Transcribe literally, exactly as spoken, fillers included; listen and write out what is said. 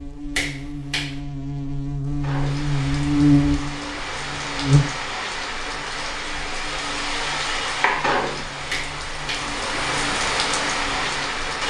(no speech)